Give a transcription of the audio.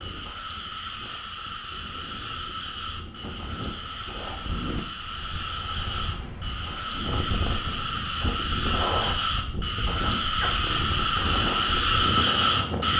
(no speech)